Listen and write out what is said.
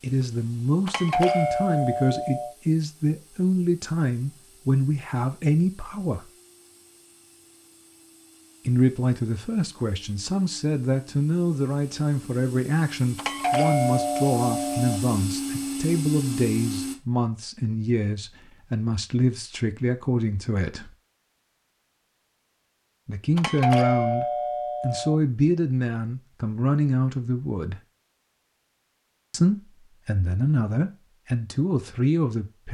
It is the most important time because it is the only time when we have any power. In reply to the first question, some said that to know the right time for every action, one must draw up in advance a table of days, months and years, and must live strictly according to it. The king turned round and saw a bearded man come running out of the wood. And then another, and 2 or 3 of the